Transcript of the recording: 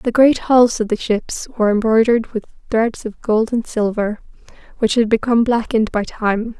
The great hulls of the ships were embroidered with threads of gold and silver, which had become blackened by time.